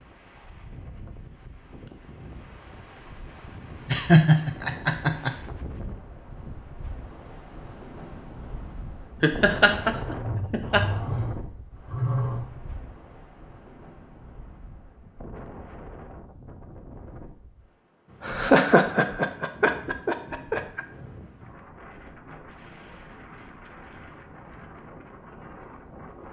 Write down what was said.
(no speech)